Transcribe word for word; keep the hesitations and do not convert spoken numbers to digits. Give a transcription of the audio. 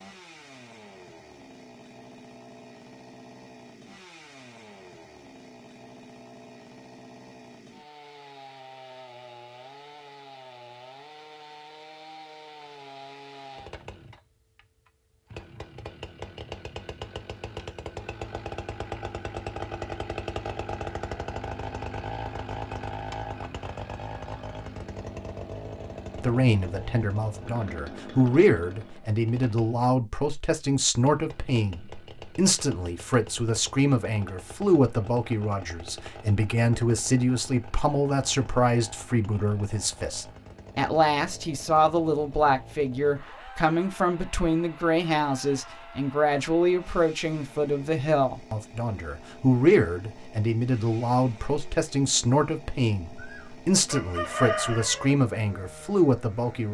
The rein of the tender-mouthed dodger, who reared and emitted a loud, protesting snort of pain. Instantly, Fritz, with a scream of anger, flew at the bulky Rogers and began to assiduously pummel that surprised freebooter with his fist. At last, he saw the little black figure coming from between the gray houses and gradually approaching the foot of the hill. Dodger, who reared and emitted a loud, protesting snort of pain. Instantly, Fritz, with a scream of anger, flew at the bulky